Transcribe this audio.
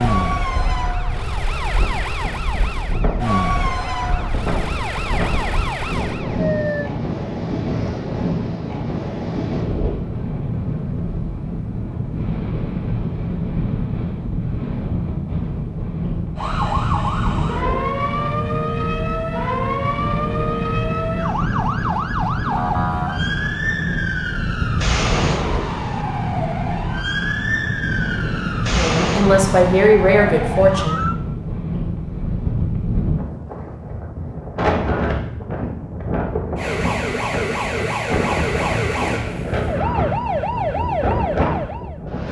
Unless by very rare good fortune.